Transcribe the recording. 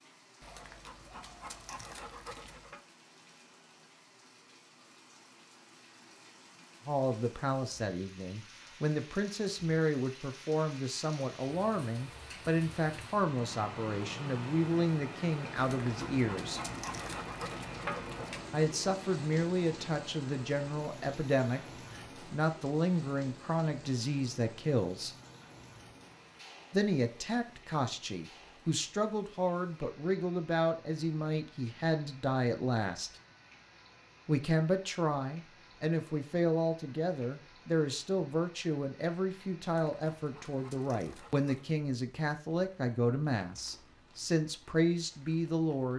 Hall of the palace that evening, when the Princess Mary would perform the somewhat alarming, but in fact harmless operation of wheedling the king out of his ears. I had suffered merely a touch of the general epidemic, not the lingering chronic disease that kills. Then he attacked Koschei, who struggled hard but wriggled about as he might. He had to die at last. We can but try, and if we fail altogether, there is still virtue in every futile effort toward the right. When the king is a Catholic, I go to Mass, since, praised be the Lord,